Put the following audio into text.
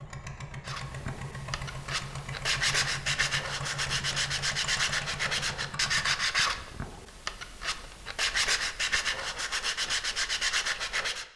(no speech)